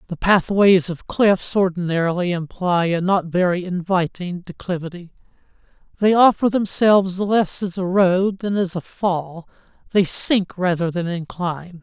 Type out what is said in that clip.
The pathways of cliffs ordinarily imply a not very inviting declivity. They offer themselves less as a road than as a fall. They sink rather than incline.